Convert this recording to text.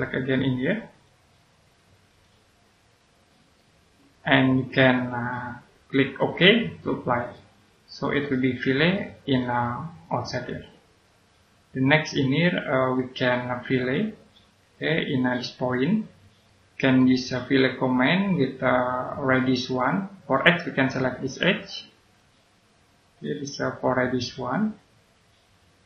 Click again in here, and you can click OK to apply. So it will be fillet in outside here. The next in here we can fillet in this point. You can use a fillet command with radius 1. For edge we can select this edge. Here is for radius 1.